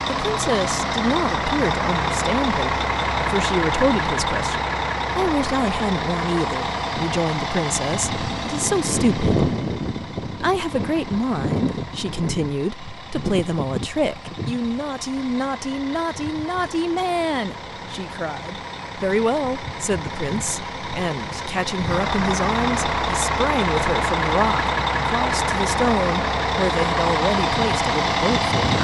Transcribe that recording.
The princess did not appear to understand him, for she retorted his question. "I wish I hadn't one either," rejoined the princess. "It is so stupid. I have a great mind," she continued, "to play them all a trick." "You naughty, naughty, naughty, naughty man!" she cried. "Very well," said the prince, and, catching her up in his arms, he sprang with her from the rock, across to the stone, where they had already placed a little boat for her.